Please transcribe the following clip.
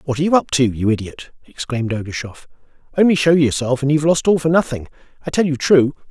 "What are you up to, you idiot?" exclaimed Ergushov. "Only show yourself and you've lost all for nothing. I tell you true,